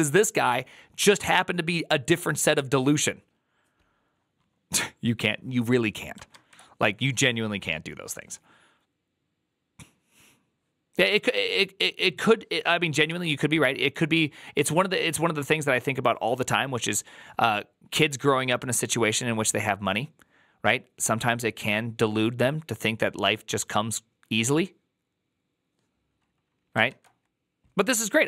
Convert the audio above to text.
This guy just happened to be a different set of dilution. You really can't. Like, you genuinely can't do those things. Yeah, it could. I mean, genuinely, you could be right. It could be. It's one of the things that I think about all the time, which is kids growing up in a situation in which they have money, right? Sometimes it can delude them to think that life just comes easily, right? But this is great.